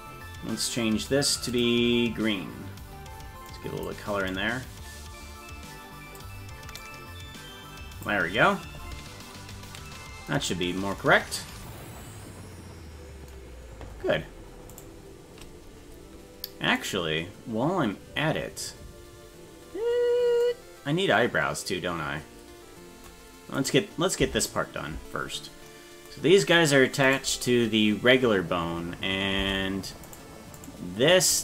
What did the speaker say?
Let's change this to be green. Let's get a little bit of color in there. There we go. That should be more correct. Good. Actually, while I'm at it, I need eyebrows too, don't I? Let's get this part done first. So these guys are attached to the regular bone, and this